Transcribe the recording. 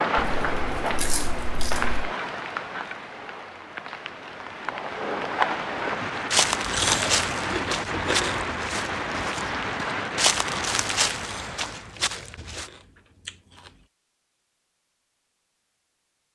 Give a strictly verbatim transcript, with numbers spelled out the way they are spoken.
(no speech)